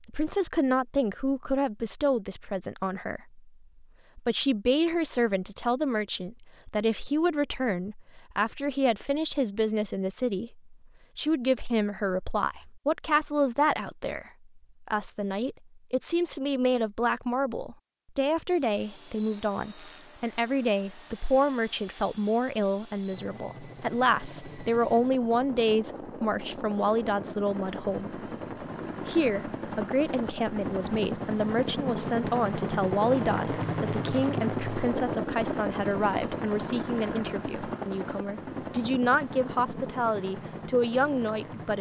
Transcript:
The princess could not think who could have bestowed this present on her, but she bade her servant to tell the merchant that if he would return after he had finished his business in the city, she would give him her reply. "What castle is that out there?" asked the knight. "It seems to be made of black marble." Day after day they moved on, and every day the poor merchant felt more ill and miserable. At last they were only one day's march from Wali Dad's little mud home. Here a great encampment was made, and the merchant was sent on to tell Wali Dad that the king and princess of Khaistan had arrived and were seeking an interview. "Newcomer, did you not give hospitality to a young knight but